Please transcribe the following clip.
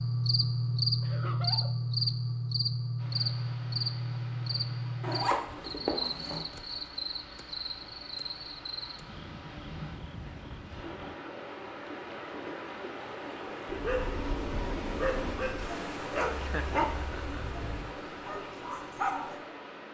(no speech)